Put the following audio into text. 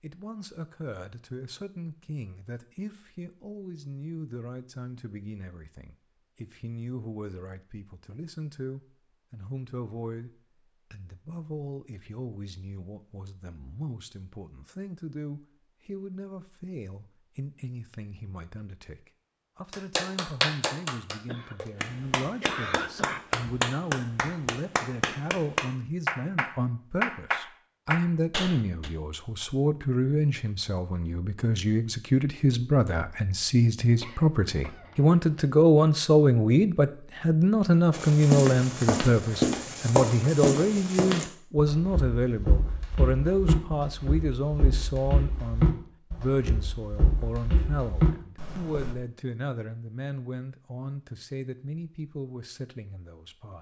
It once occurred to a certain king that if he always knew the right time to begin everything, if he knew who were the right people to listen to and whom to avoid, and above all, if he always knew what was the most important thing to do, he would never fail in anything he might undertake. After a time, Pahom's neighbors began to bear him a grudge for this, and would now and then left their cattle on his land on purpose. "I am that enemy of yours who swore to revenge himself on you because you executed his brother and seized his property. He wanted to go on sowing wheat, but had not enough communal land for the purpose, and what he had already used was not available, for in those parts wheat is only sown on virgin soil or on fallow land." One word led to another, and the man went on to say that many people were settling in those parts.